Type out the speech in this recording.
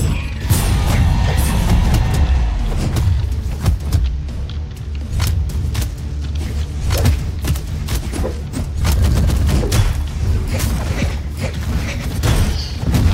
(no speech)